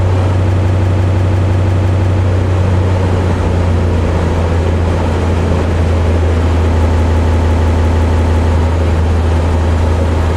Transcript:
(no speech)